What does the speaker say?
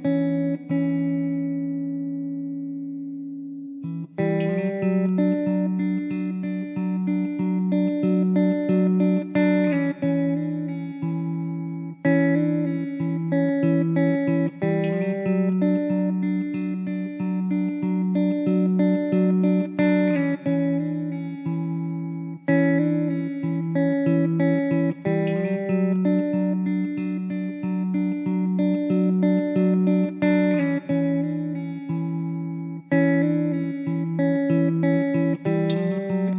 (no speech)